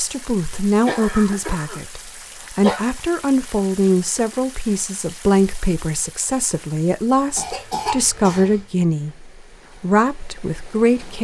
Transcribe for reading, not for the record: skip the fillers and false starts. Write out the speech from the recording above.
Mr. Booth now opened his packet, and after unfolding several pieces of blank paper successively, at last discovered a guinea, wrapped with great care.